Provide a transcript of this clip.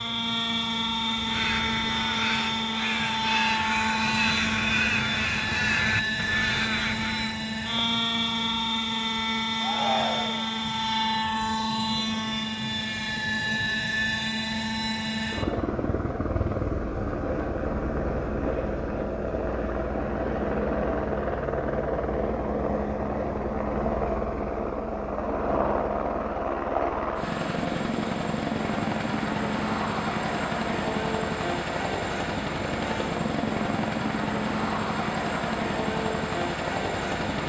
(no speech)